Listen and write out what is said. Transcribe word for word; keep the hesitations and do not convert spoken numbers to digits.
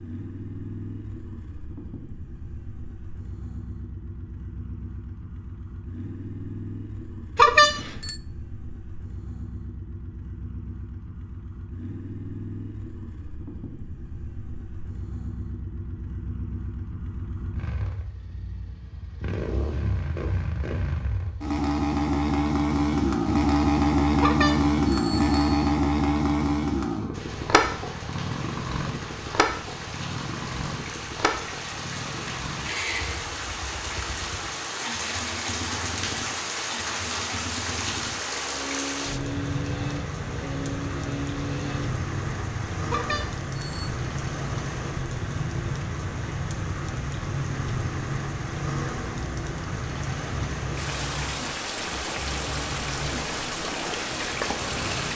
(no speech)